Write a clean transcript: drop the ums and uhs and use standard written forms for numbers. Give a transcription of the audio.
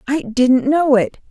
I didn't know it.